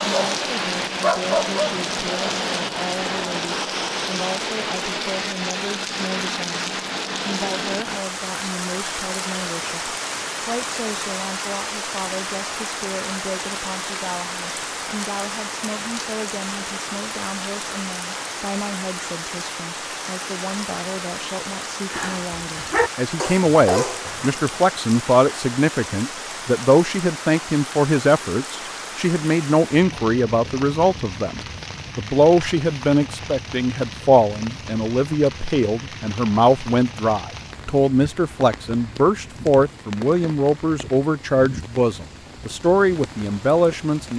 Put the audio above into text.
also I declare her never more to find, and by her I have gotten the most part of my worship. Right so Sir Launcelot his father dressed his spear and brake it upon Sir Galahad, and Galahad smote him so again that he smote down horse and man. By my head, said Tristram, as the one battle thou shalt not seek any longer. As he came away, Mr. Flexen thought it significant that though she had thanked him for his efforts, she had made no inquiry about the result of them. The blow she had been expecting had fallen, and Olivia paled and her mouth went dry. Told Mr. Flexen burst forth from William Roper's overcharged bosom, the story with the embellishments